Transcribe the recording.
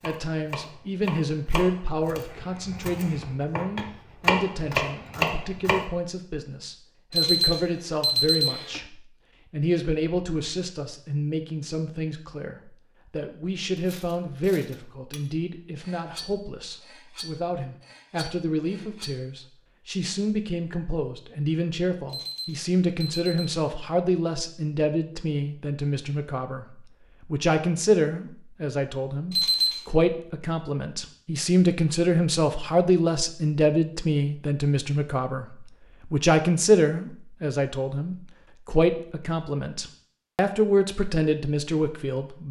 At times, even his impaired power of concentrating his memory and attention on particular points of business has recovered itself very much, and he has been able to assist us in making some things clear that we should have found very difficult indeed, if not hopeless, without him. After the relief of tears, she soon became composed and even cheerful. He seemed to consider himself hardly less indebted to me than to Mr. Micawber, which I consider, as I told him, quite a compliment. He seemed to consider himself hardly less indebted to me than to Mr. Micawber, which I consider, as I told him, quite a compliment. Afterwards pretended to Mr. Wickfield,